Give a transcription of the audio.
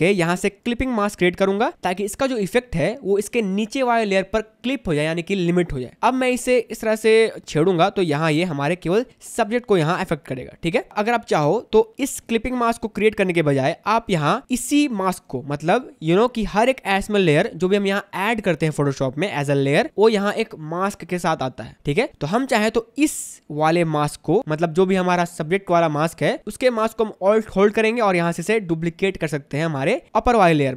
यहाँ से clipping mask create करूंगा ताकि इसका जो इफेक्ट है वो इसके नीचे वाले लेयर पर क्लिप हो जाए, यानी कि लिमिट हो जाए। अब मैं इसे इस तरह से छेड़ूंगा तो यहाँ ये हमारे केवल सब्जेक्ट को यहाँ इफेक्ट करेगा, ठीक है। अगर आप चाहो तो इस क्लिपिंग मास्क को क्रिएट करने के बजाय आप यहाँ इसी मास्क को, मतलब कि हर एक एसएमएल लेयर जो भी हम यहाँ ऐड करते हैं फोटोशॉप में एज अ लेयर, वो यहाँ एक मास्क के साथ आता है, ठीक है। तो हम चाहे तो इस वाले मास्क को, मतलब जो भी हमारा सब्जेक्ट वाला मास्क है, उसके मास्क को हम ऑल्ट होल्ड करेंगे और यहाँ से डुप्लीकेट कर सकते हैं हमारे अपर वाले लेयर।